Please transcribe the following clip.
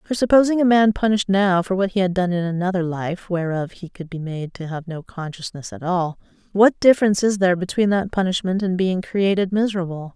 For supposing a man punished now for what he had done in another life, whereof he could be made to have no consciousness at all, what difference is there between that punishment and being created miserable?